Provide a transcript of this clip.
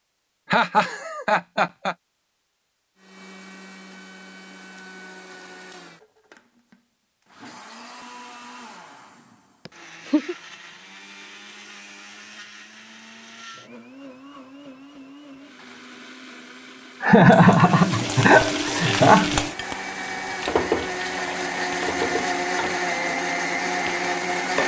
(no speech)